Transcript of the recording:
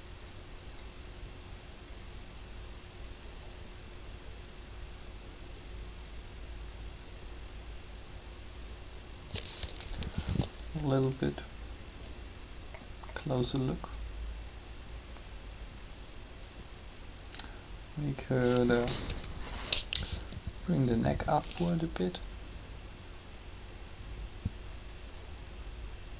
A little bit closer look. We could bring the neck upward a bit.